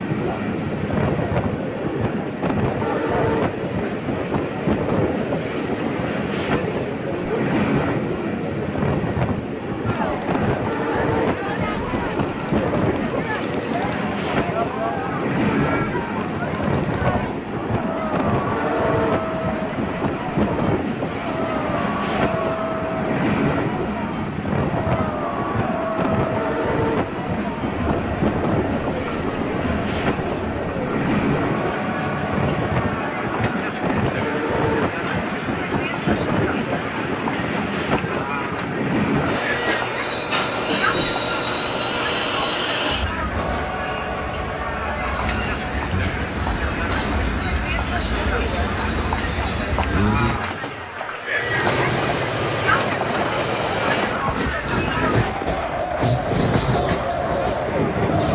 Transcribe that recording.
(no speech)